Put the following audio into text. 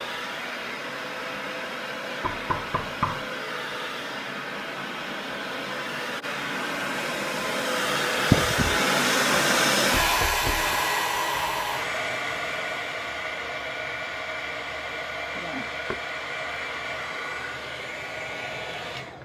(no speech)